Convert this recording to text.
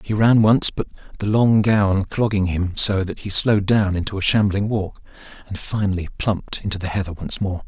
He ran once, but the long gown clogging him so that he slowed down into a shambling walk, and finally plumped into the heather once more.